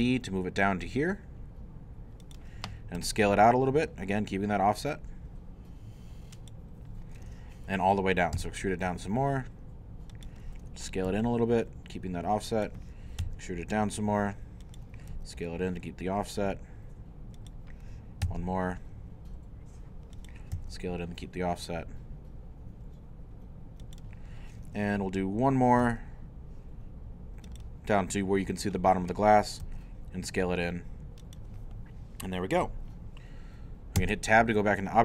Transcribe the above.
to move it down to here and scale it out a little bit, again keeping that offset, and all the way down. So extrude it down some more, scale it in a little bit, keeping that offset, extrude it down some more, scale it in to keep the offset, one more, scale it in to keep the offset, and we'll do one more down to where you can see the bottom of the glass and scale it in, and there we go. We can hit tab to go back into